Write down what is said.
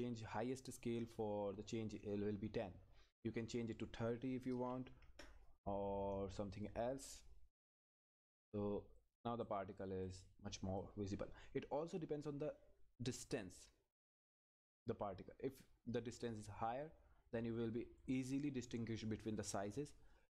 change highest scale for the change will be 10. You can change it to 30 if you want, or something else. So now the particle is much more visible. It also depends on the distance the particle. If the distance is higher, then you will be easily distinguish between the sizes.